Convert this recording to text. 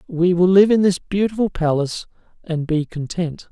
We will live in this beautiful palace and be content.